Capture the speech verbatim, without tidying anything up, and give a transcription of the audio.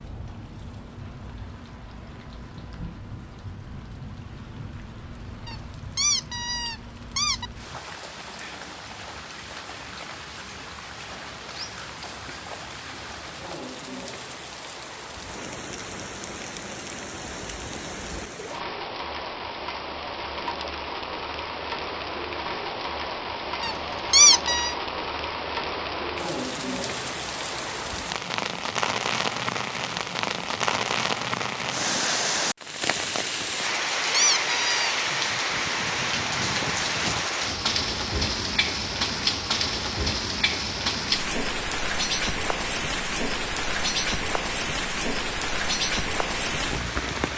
(no speech)